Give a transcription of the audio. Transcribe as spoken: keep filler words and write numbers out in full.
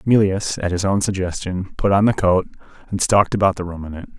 Milius, at his own suggestion, put on the coat and stalked about the ruminant.